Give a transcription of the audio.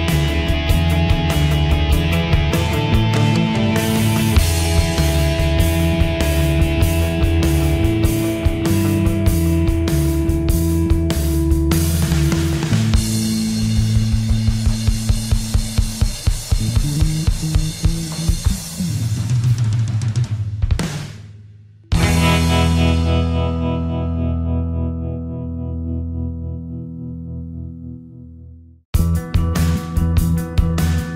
(no speech)